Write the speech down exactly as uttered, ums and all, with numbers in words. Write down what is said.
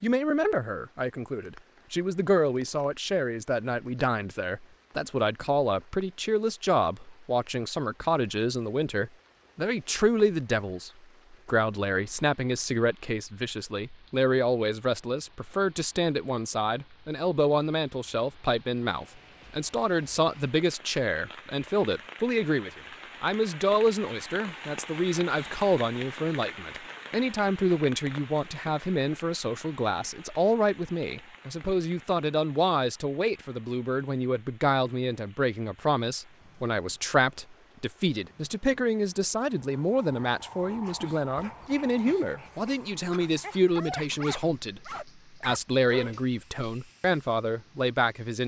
You may remember her," I concluded. "She was the girl we saw at Sherry's that night we dined there. That's what I'd call a pretty cheerless job, watching summer cottages in the winter." "Very truly the devil's," growled Larry, snapping his cigarette case viciously. Larry, always restless, preferred to stand at one side, an elbow on the mantel-shelf, pipe in mouth. And Stoddard sought the biggest chair, and filled it. "Fully agree with you. I'm as dull as an oyster. That's the reason I've called on you for enlightenment. Any time through the winter you want to have him in for a social glass, it's all right with me. I suppose you thought it unwise to wait for the Bluebird when you had beguiled me into breaking a promise, when I was trapped, defeated." "Mister Pickering is decidedly more than a match for you, Mister Glenarm, even in humor." "Why didn't you tell me this feudal imitation was haunted?" asked Larry in a grieved tone. Grandfather lay back of his